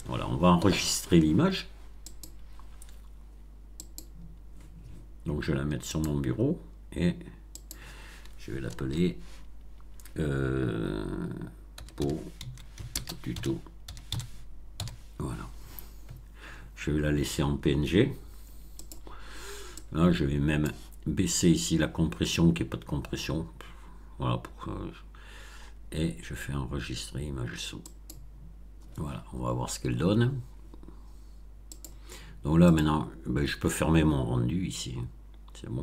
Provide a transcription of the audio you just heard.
Voilà, on va enregistrer l'image. Donc je vais la mettre sur mon bureau et je vais l'appeler pour tuto. Voilà. Je vais la laisser en PNG. Là, je vais même baisser ici la compression, qu'il n'y ait pas de compression. Voilà. Et je fais enregistrer image sous. Voilà, on va voir ce qu'elle donne. Donc là, maintenant, ben, je peux fermer mon rendu ici. C'est bon.